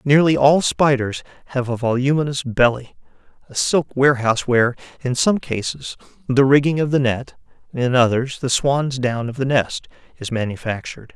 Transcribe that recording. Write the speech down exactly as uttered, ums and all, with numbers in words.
Nearly all spiders have a voluminous belly, a silk warehouse where, in some cases, the rigging of the net, in others, the swan's down of the nest, is manufactured.